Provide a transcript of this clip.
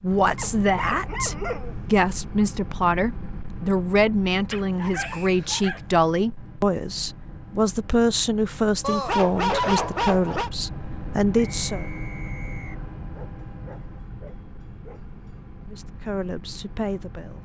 "What's that?" gasped Mr. Potter, the red mantling his gray cheek dully. "Boyers was the person who first informed Mr. Coleps, and did so. Mr. Coleps to pay the bill."